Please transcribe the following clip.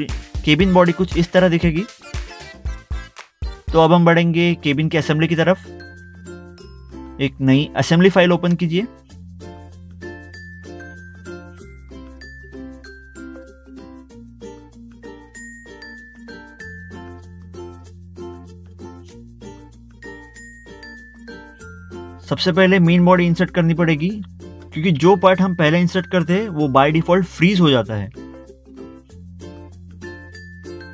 Cabin body कुछ इस तरह दिखेगी। तो अब हम बढ़ेंगे केबिन के असेंबली की तरफ। एक नई असेंबली फाइल ओपन कीजिए। सबसे पहले मेन बॉडी इंसर्ट करनी पड़ेगी, क्योंकि जो पार्ट हम पहले इंसर्ट करते हैं वो बाय डिफॉल्ट फ्रीज हो जाता है।